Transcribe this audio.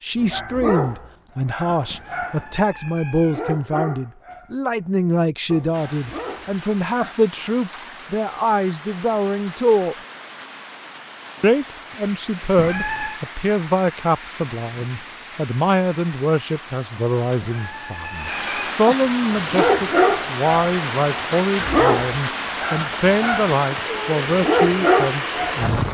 She screamed, and harsh, attacked my bulls confounded. Lightning-like she darted, and from half the troop their eyes devouring tore. Great and superb appears thy cap sublime, admired and worshipped as the rising sun. Solemn, majestic, wise like holy time, and famed alike for virtue, sense, and